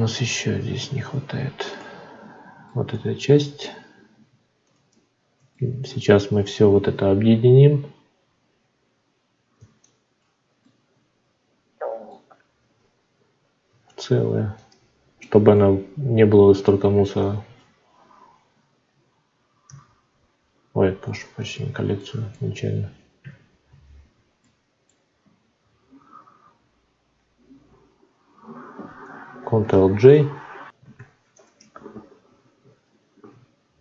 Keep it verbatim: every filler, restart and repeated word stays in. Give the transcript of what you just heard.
У нас еще здесь не хватает. Вот эта часть. Сейчас мы все вот это объединим. Целое. Чтобы она не было столько мусора. Ой, прошу прощения, коллекцию нечаянно. контрол джей.